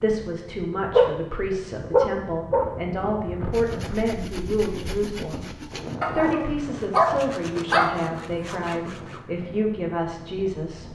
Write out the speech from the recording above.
This was too much for the priests of the temple and all the important men who ruled Jerusalem. 30 pieces of silver you shall have, they cried, if you give us Jesus.